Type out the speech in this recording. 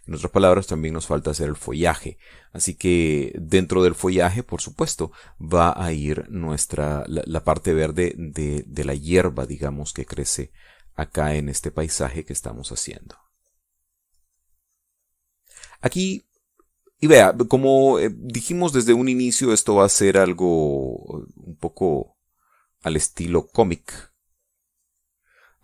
En otras palabras, también nos falta hacer el follaje. Así que dentro del follaje, por supuesto, va a ir la parte verde de la hierba, digamos, que crece acá en este paisaje que estamos haciendo. Aquí, y vea, como dijimos desde un inicio, esto va a ser algo un poco al estilo cómic.